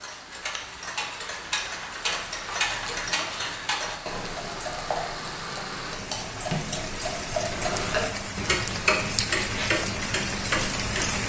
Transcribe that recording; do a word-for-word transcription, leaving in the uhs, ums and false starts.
(no speech)